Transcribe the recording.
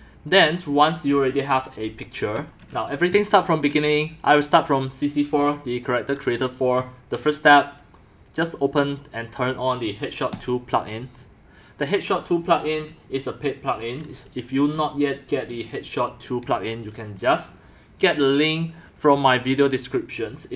Then once you already have a picture, now everything starts from beginning. I will start from CC4, the Character Creator 4. The first step, just open and turn on the Headshot 2 plugin. The Headshot 2 plugin is a paid plugin. If you not yet get the Headshot 2 plugin, you can just get the link from my video descriptions.